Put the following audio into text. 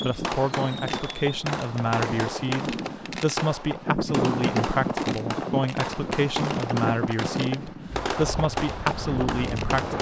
that if the foregoing explication of the matter be received, this must be absolutely impracticable.